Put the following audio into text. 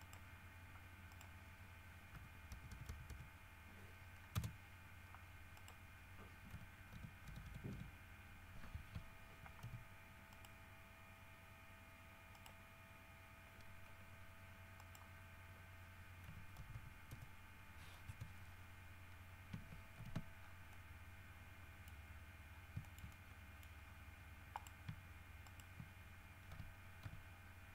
(no speech)